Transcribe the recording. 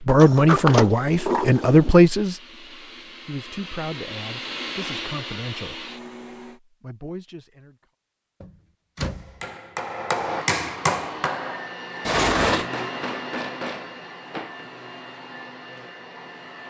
borrowed money from my wife and other places. He was too proud to add, "This is confidential. My boys just entered."